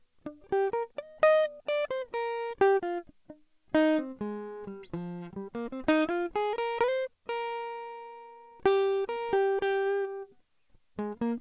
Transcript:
(no speech)